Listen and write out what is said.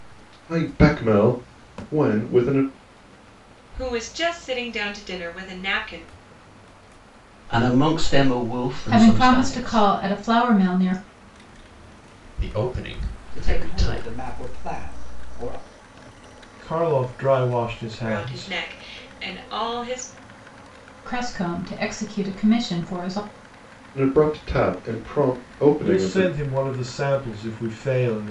Hi, Bechamel. When, with an... Who was just sitting down to dinner with a napkin. And amongst them a wolf and having promised to call at a flour mill near the opening to take type the map or plan. Or Karlov dry washed his hands around his neck and all his Crestcombe to execute a commission for his... An abrupt tap and prompt opening. We'll send him one of the samples if we fail.